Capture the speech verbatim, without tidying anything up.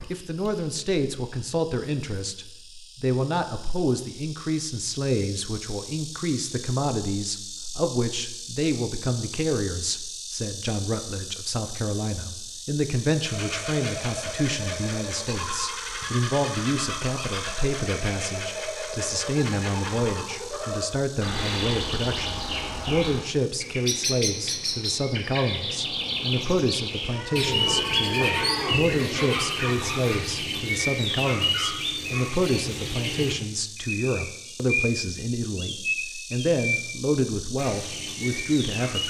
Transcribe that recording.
If the northern states will consult their interest, they will not oppose the increase in slaves which will increase the commodities of which they will become the carriers, said John Rutledge of South Carolina, in the convention which framed the Constitution of the United States. It involved the use of capital to pay for their passage, to sustain them on the voyage, and to start them on the way of production. Northern ships carried slaves to the southern colonies, and the produce of the plantations to Europe. Northern ships carried slaves to the southern colonies, and the produce of the plantations to Europe, other places in Italy, and then, loaded with wealth, withdrew to Africa.